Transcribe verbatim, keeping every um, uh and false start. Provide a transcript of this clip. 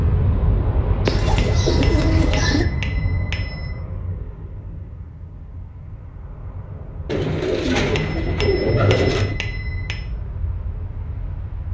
(no speech)